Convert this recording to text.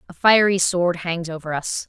A fiery sword hangs over us.